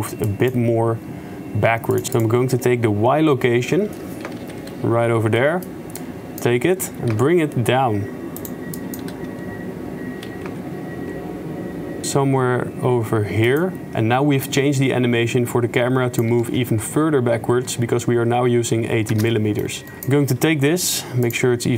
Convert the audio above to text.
A bit more backwards. So I'm going to take the Y location right over there, take it and bring it down somewhere over here. And now we've changed the animation for the camera to move even further backwards because we are now using 80 millimeters. I'm going to take this, make sure it's even